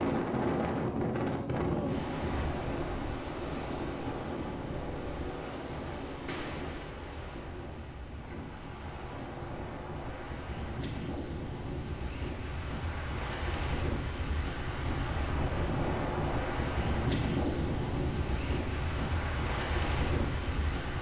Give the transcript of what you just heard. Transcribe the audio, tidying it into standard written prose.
(no speech)